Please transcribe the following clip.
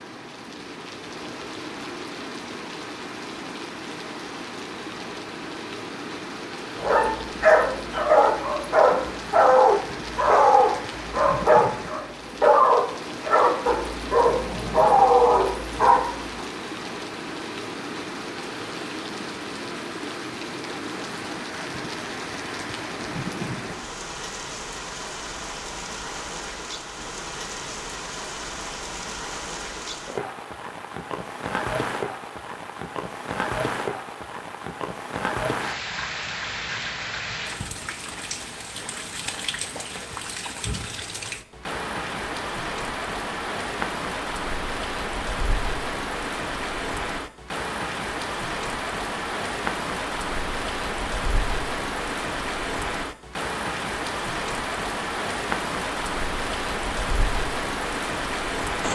(no speech)